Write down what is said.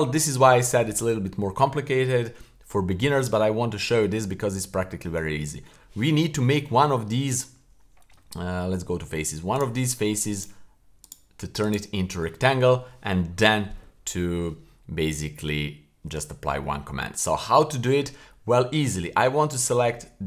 This is why I said it's a little bit more complicated for beginners, but I want to show you this because it's practically very easy. We need to make one of these, let's go to faces, one of these faces to turn it into rectangle, and then to basically just apply one command. So how to do it? Well, easily. I want to select